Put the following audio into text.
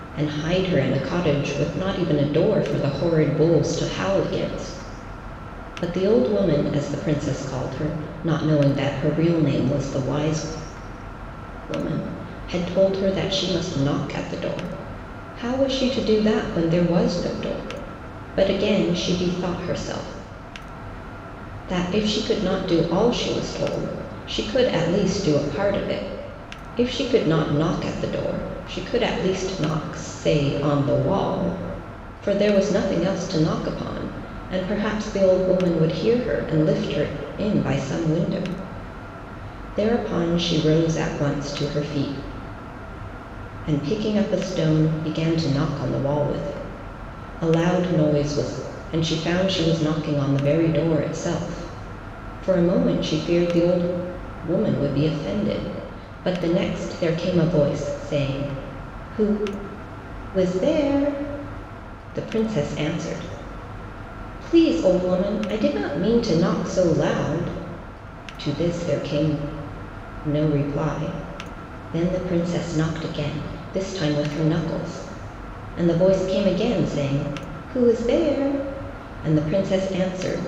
and hide her in a cottage with not even a door for the horrid wolves to howl against. But the old woman, as the princess called her, not knowing that her real name was the wise woman, had told her that she must knock at the door. How was she to do that when there was no door? But again she bethought herself that if she could not do all she was told, she could at least do a part of it. If she could not knock at the door, she could at least knock, say, on the wall, for there was nothing else to knock upon, and perhaps the old woman would hear her and lift her in by some window. Thereupon she rose at once to her feet, and picking up a stone, began to knock on the wall with it. A loud noise was, and she found she was knocking on the very door itself. For a moment she feared the old woman would be offended, but the next there came a voice, saying, "Who was there?" The princess answered, "Please, old woman, I did not mean to knock so loud." To this there came no reply. Then the princess knocked again, this time with her knuckles. And the voice came again, saying, "Who is there?" And the princess answered,